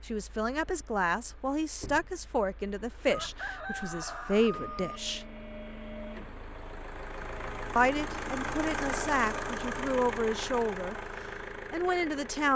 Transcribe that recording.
She was filling up his glass while he stuck his fork into the fish, which was his favorite dish. Bite it and put it in a sack which he threw over his shoulder, and went into the town